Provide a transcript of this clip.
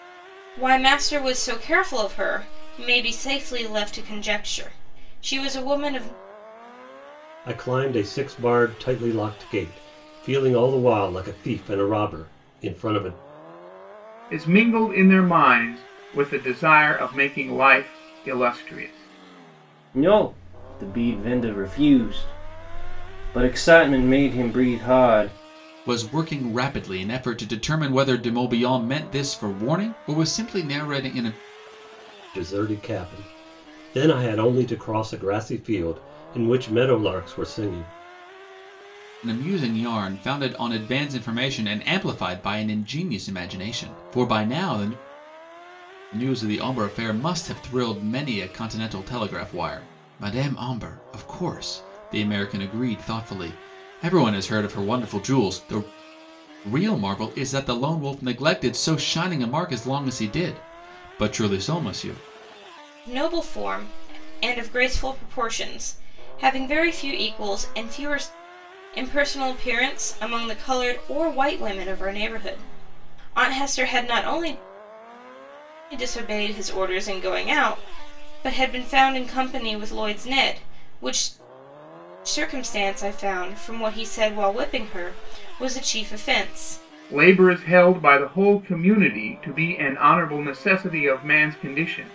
Why master was so careful of her may be safely left to conjecture. She was a woman of... I climbed a 6-barred, tightly locked gate, feeling all the while like a thief and a robber in front of it. Is mingled in their minds with the desire of making life illustrious. No, the bead vendor refused, but excitement made him breathe hard. Was working rapidly in effort to determine whether de Maubillon meant this for warning or was simply narrating in a deserted cabin. Then I had only to cross a grassy field in which meadowlarks were singing. An amusing yarn founded on advanced information and amplified by an ingenious imagination, for by now the news of the Ombre affair must have thrilled many a continental telegraph wire. Madame Ombre, of course, the American agreed thoughtfully. Everyone has heard of her wonderful jewels. The real marvel is that the lone wolf neglected so shining a mark as long as he did. But truly so, monsieur. Noble form, and of graceful proportions, having very few equals and fewer in personal appearance among the colored or white women of our neighborhood. Aunt Hester had not only disobeyed his orders in going out, but had been found in company with Lloyd's Ned, which circumstance I found, from what he said while whipping her, was the chief offense. Labor is held by the whole community to be an honorable necessity of man's condition.